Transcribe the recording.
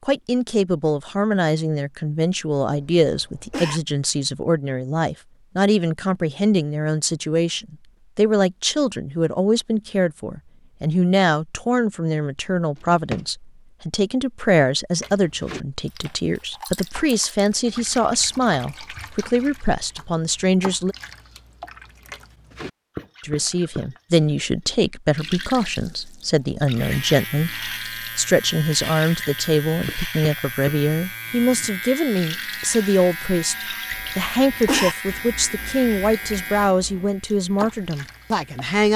quite incapable of harmonizing their conventional ideas with the exigencies of ordinary life, not even comprehending their own situation. They were like children who had always been cared for, and who now, torn from their maternal providence, had taken to prayers as other children take to tears. But the priest fancied he saw a smile, quickly repressed upon the stranger's lips to receive him. "Then you should take better precautions," said the unknown gently, stretching his arm to the table and picking up a breviary. "He must have given me," said the old priest, "the handkerchief with which the king wiped his brow as he went to his martyrdom." "I can hang